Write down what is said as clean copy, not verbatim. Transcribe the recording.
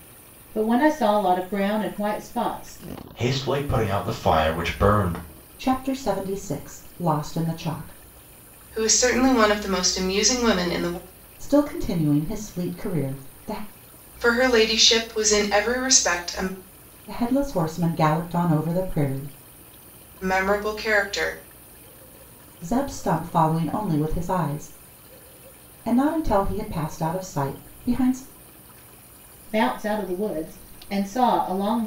But when I saw a lot of brown and white spots, hastily putting out the fire which burned. Chapter 76, Lost in the Chalk. Who is certainly one of the most amusing women in the world. Still continuing his fleet career, for her ladyship was in every respect the headless horseman galloped on over the prairie. Memorable character. Zeb stumped, following only with his eyes, and not until he had passed out of sight behind mounts out of the woods and saw along